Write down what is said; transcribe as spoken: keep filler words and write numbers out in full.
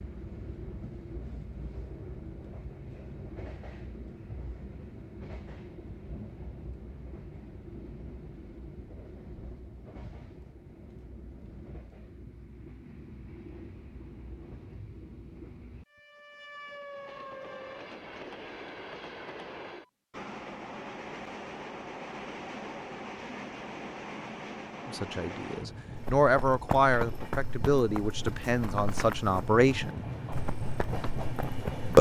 Such ideas, nor ever acquire the perfectibility which depends on such an operation.